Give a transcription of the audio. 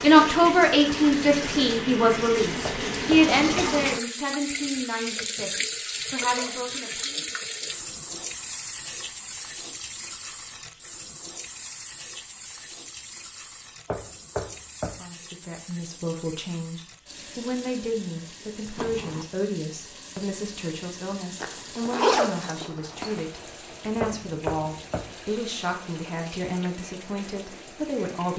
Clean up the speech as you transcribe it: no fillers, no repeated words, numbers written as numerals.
In October 1815 he was released. He had entered there in 1796 for having broken a penny. That in this woeful change. But when they did meet, her composure was odious. Of Mrs. Churchill's illness, and wanted to know how she was treated. And as for the ball, it would shock me to have dear Emma disappointed, for they would all be